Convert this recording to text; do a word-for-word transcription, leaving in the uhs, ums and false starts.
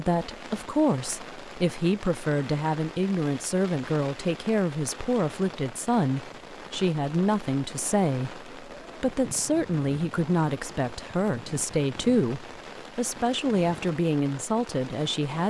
that, of course, if he preferred to have an ignorant servant girl take care of his poor afflicted son, she had nothing to say, but that certainly he could not expect her to stay too, especially after being insulted as she had